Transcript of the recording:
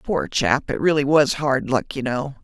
Poor chap, it really was hard luck, you know.